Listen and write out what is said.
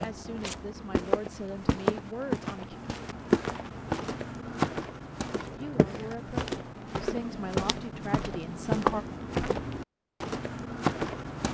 As soon as this my lord said unto me words on account. You, Eurica, who sings my lofty tragedy in some part.